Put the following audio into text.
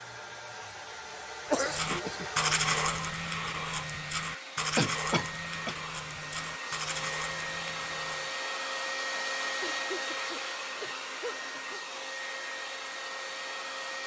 (no speech)